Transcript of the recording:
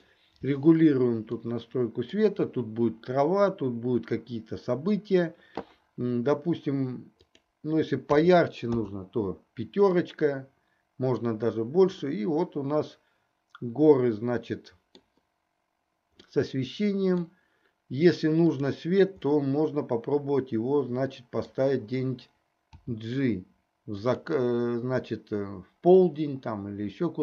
Регулируем тут настройку света. Тут будет трава, тут будут какие-то события. Допустим, ну если поярче нужно, то 5. Можно даже больше. И вот у нас горы, значит, с освещением. Если нужно свет, то можно попробовать его, значит, поставить где-нибудь G. Значит, в полдень там или еще куда-то.